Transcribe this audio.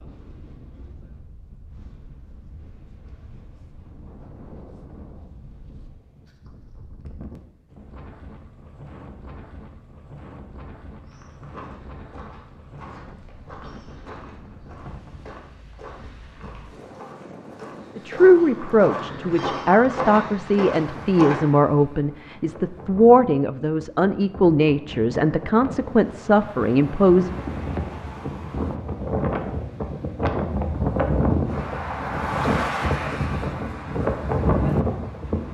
true reproach to which aristocracy and theism are open is the thwarting of those unequal natures and the consequent suffering imposed.